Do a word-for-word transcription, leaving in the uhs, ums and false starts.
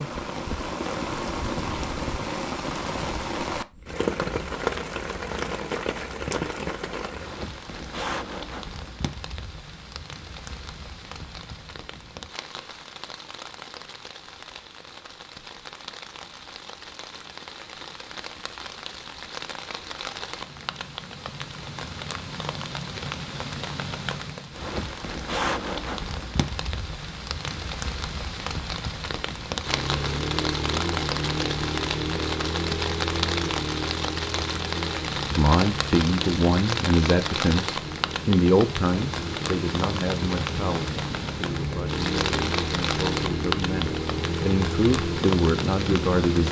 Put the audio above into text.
Speaking to one and his advocants, in the old times they did not have much power. They were brought in and spoke to a certain man, and in truth they were not regarded as